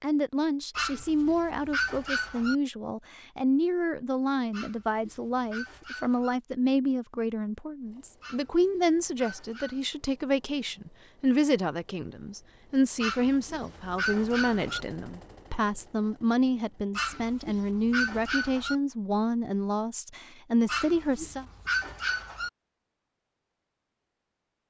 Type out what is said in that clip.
And at lunch, she seemed more out of focus than usual, and nearer the line that divides life from a life that may be of greater importance. The Queen then suggested that he should take a vacation and visit other kingdoms, and see for himself how things were managed in them. Past them, money had been spent and renewed, reputations won and lost, and the city herself